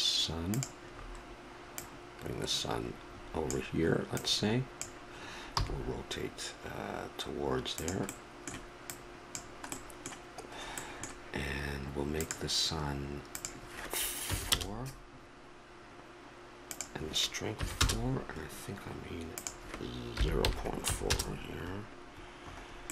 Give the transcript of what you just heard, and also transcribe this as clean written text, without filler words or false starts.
sun. Bring the sun over here, let's say. We'll rotate towards there. And we'll make the sun 4. And the strength 4. And I think I mean 0.4 here.